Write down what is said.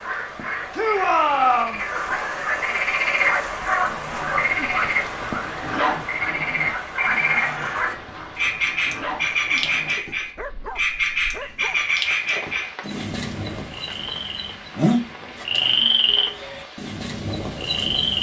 (no speech)